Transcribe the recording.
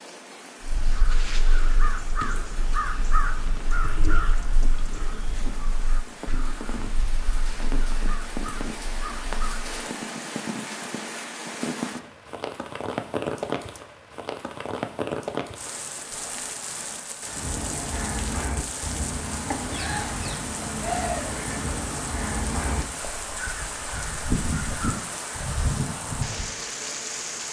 (no speech)